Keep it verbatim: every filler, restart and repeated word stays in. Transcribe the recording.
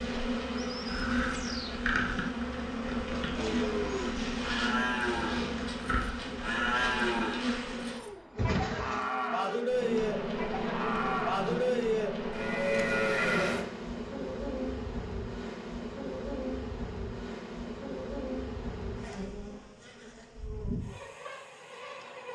(no speech)